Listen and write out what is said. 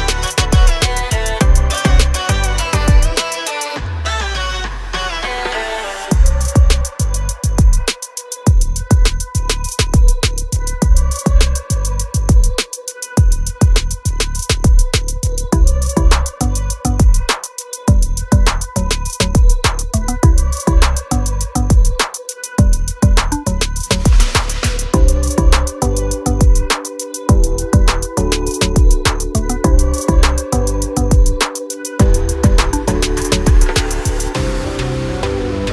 (no speech)